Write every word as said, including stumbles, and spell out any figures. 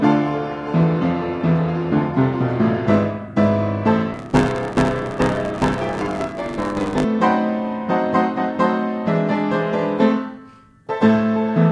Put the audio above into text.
(no speech)